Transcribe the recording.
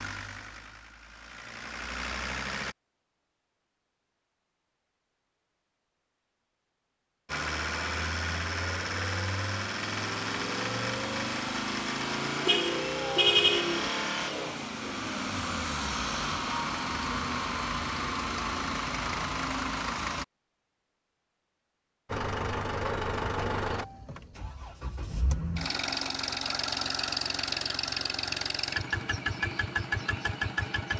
(no speech)